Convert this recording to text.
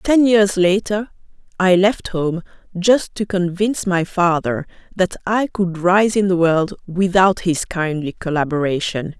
10 years later, I left home just to convince my father that I could rise in the world without his kindly collaboration.